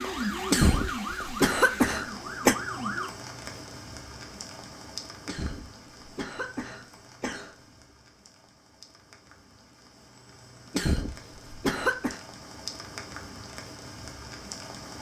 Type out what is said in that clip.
(no speech)